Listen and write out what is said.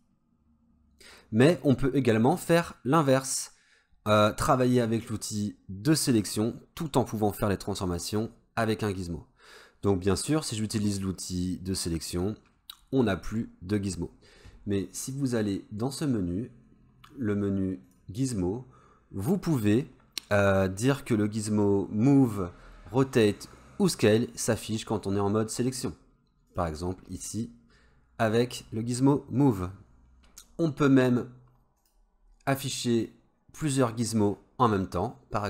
Mais on peut également faire l'inverse, travailler avec l'outil de sélection tout en pouvant faire les transformations avec un gizmo. Donc bien sûr, si j'utilise l'outil de sélection, on n'a plus de gizmo. Mais si vous allez dans ce menu, le menu gizmo, vous pouvez dire que le gizmo move, rotate ou scale s'affiche quand on est en mode sélection. Par exemple ici, avec le gizmo move. On peut même afficher plusieurs gizmos en même temps. Par